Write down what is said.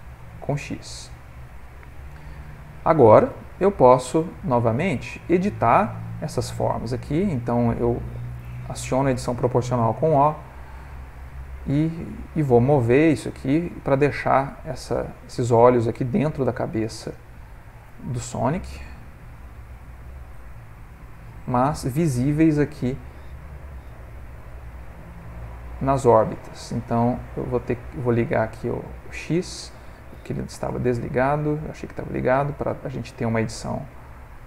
com x. Agora, eu posso, novamente, editar essas formas aqui. Então, eu aciono a edição proporcional com O e vou mover isso aqui para deixar esses olhos aqui dentro da cabeça do Sonic, mas visíveis aqui nas órbitas. Então, eu vou ligar aqui o X, que ele estava desligado, eu achei que estava ligado, para a gente ter uma edição